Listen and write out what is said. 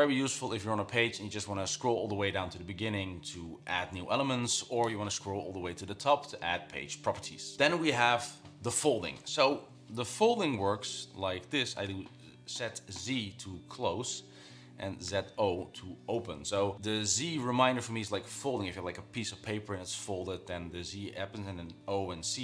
Very useful if you're on a page and you just want to scroll all the way down to the beginning to add new elements, or you want to scroll all the way to the top to add page properties. Then we have the folding. So the folding works like this. I do set Z to close and ZO to open. So the Z reminder for me is like folding. If you have like a piece of paper and it's folded, then the Z happens, and then O and C